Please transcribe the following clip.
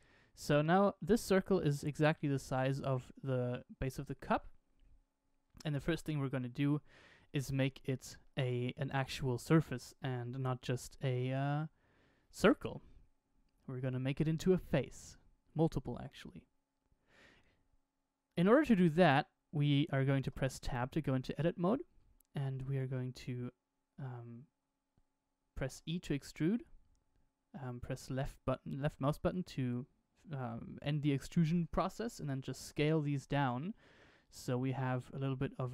So now this circle is exactly the size of the base of the cup. And the first thing we're going to do is make it an actual surface and not just a circle. We're going to make it into a face. Multiple, actually. In order to do that, we are going to press Tab to go into edit mode. And we are going to press E to extrude. Press left mouse button to end the extrusion process, and then just scale these down so we have a little bit of